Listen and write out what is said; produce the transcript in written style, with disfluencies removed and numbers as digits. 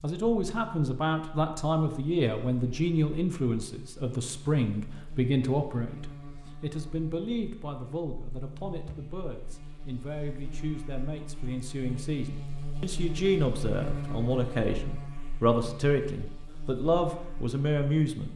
as it always happens about that time of the year when the genial influences of the spring begin to operate. It has been believed by the vulgar that upon it the birds invariably choose their mates for the ensuing season. Prince Eugene observed, on one occasion, rather satirically, that love was a mere amusement,